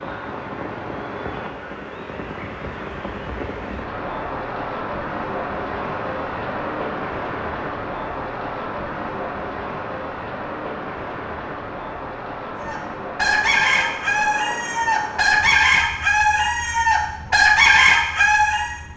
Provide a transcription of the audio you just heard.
(no speech)